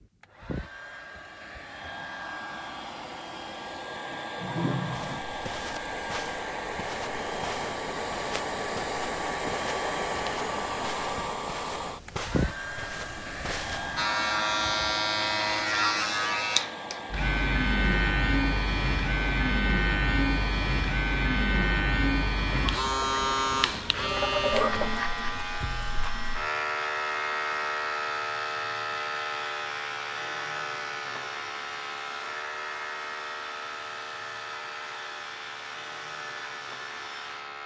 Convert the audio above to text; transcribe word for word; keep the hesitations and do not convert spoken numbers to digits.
(no speech)